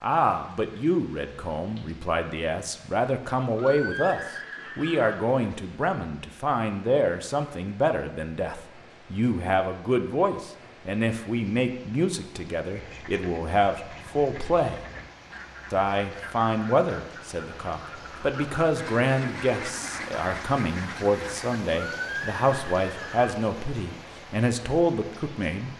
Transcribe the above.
"Ah, but you, Redcomb," replied the ass, "rather come away with us. We are going to Bremen to find there something better than death. You have a good voice, and if we make music together, it will have full play." "I fine weather," said the cock, "but because grand guests are coming for the Sunday, the housewife has no pity, and has told the cookmaid